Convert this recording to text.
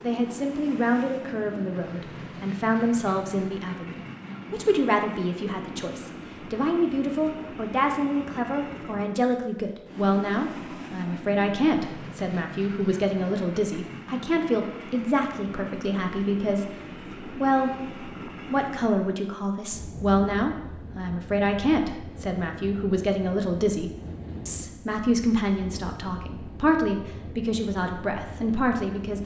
They had simply rounded a curve in the road and found themselves in the avenue. Which would you rather be if you had the choice? Divinely beautiful, or dazzlingly clever, or angelically good? Well now, I'm afraid I can't, said Matthew, who was getting a little dizzy. I can't feel exactly perfectly happy because, well, what color would you call this? Well now, I'm afraid I can't, said Matthew, who was getting a little dizzy. Matthew's companion stopped talking, partly because she was out of breath, and partly because